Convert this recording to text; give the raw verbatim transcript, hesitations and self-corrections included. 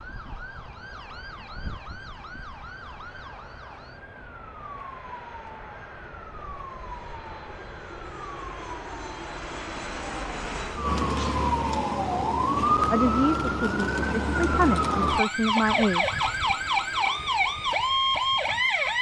A disease that could be sufficiently punished in a person of my age.